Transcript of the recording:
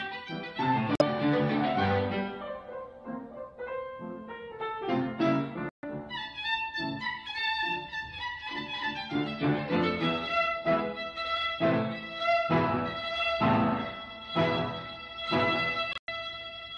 (no speech)